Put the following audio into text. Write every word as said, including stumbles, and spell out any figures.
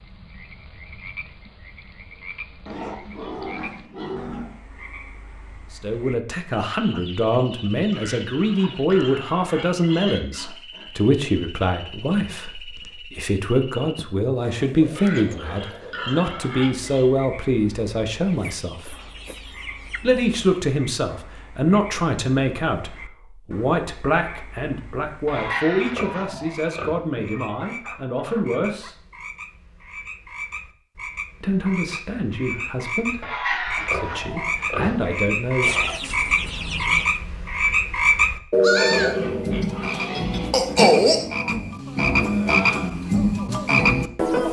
Stowe will attack a hundred armed men as a greedy boy would half a dozen melons. To which he replied, Wife, if it were God's will, I should be very glad not to be so well pleased as I show myself. Let each look to himself, and not try to make out white, black, and black, white, for each of us is as God made him, aye, and often worse. Don't understand you, husband, said she, and I don't know. Oh, oh.